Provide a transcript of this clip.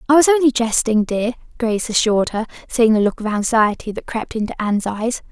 "I was only jesting, dear," Grace assured her, seeing the look of anxiety that crept into Anne's eyes.